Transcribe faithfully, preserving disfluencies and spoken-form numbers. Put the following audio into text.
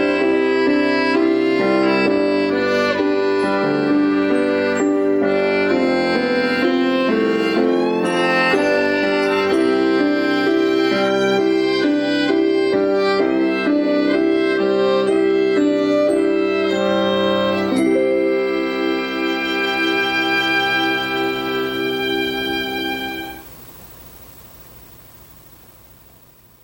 (no speech)